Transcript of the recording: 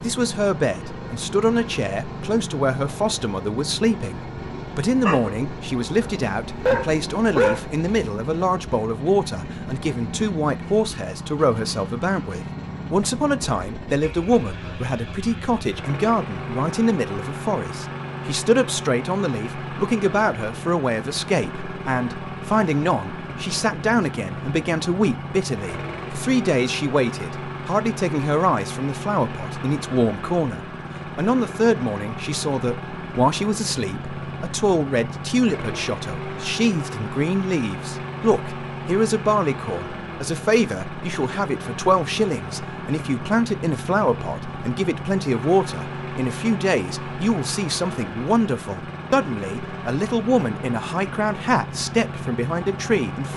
This was her bed and stood on a chair close to where her foster mother was sleeping. But in the morning, she was lifted out and placed on a leaf in the middle of a large bowl of water and given 2 white horsehairs to row herself about with. Once upon a time, there lived a woman who had a pretty cottage and garden right in the middle of a forest. She stood up straight on the leaf, looking about her for a way of escape, and, finding none, she sat down again and began to weep bitterly. For 3 days she waited, hardly taking her eyes from the flower pot in its warm corner. And on the 3rd morning she saw that, while she was asleep, a tall red tulip had shot up, sheathed in green leaves. "Look, here is a barleycorn. As a favour, you shall have it for 12 shillings, and if you plant it in a flower pot and give it plenty of water, in a few days you will see something wonderful." Suddenly, a little woman in a high-crowned hat stepped from behind a tree and